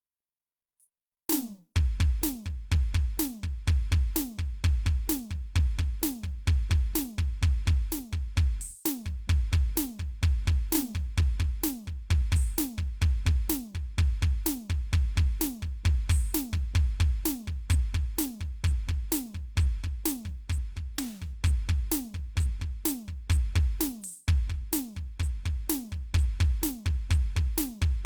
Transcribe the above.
(no speech)